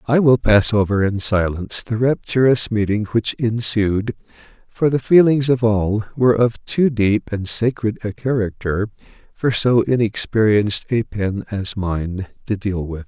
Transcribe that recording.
I will pass over in silence the rapturous meeting which ensued, for the feelings of all were of too deep and sacred a character for so inexperienced a pen as mine to deal with.